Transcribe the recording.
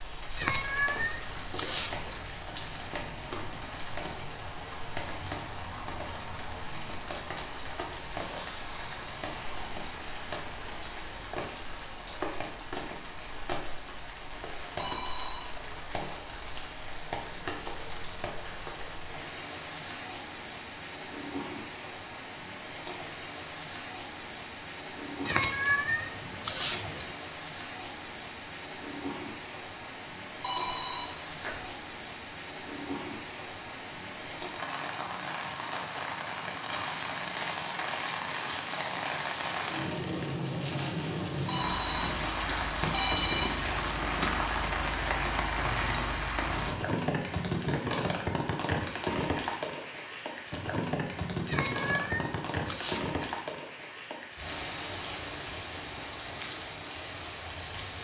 (no speech)